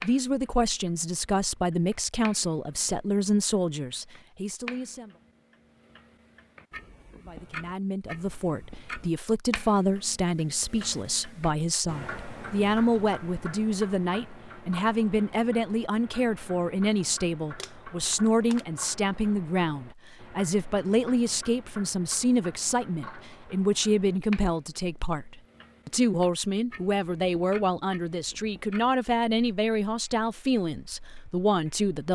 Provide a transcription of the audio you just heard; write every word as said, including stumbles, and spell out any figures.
These were the questions discussed by the Mixed Council of Settlers and Soldiers, hastily assembled by the commandment of the fort, the afflicted father standing speechless by his side. The animal wet with the dews of the night, and having been evidently uncared for in any stable, was snorting and stamping the ground, as if but lately escaped from some scene of excitement in which he had been compelled to take part. The two horsemen, whoever they were while under this tree, could not have had any very hostile feelings, the one to the